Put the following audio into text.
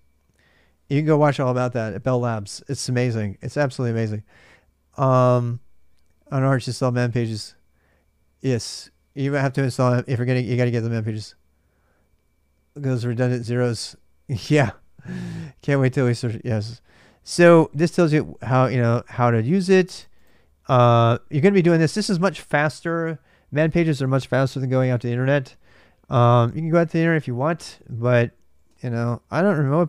You can go watch all about that at Bell Labs. It's amazing. It's absolutely amazing. On Arch install man pages. Yes, you have to install it if you're you got to get the man pages. Those redundant zeros. Yeah, can't wait till we search. Yes, so this tells you how how to use it. You're going to be doing this. This is much faster. Man pages are much faster than going out to the internet. You can go out to the internet if you want, but I don't